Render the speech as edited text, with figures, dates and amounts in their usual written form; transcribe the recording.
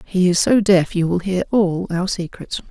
He is so deaf you will hear all our secrets.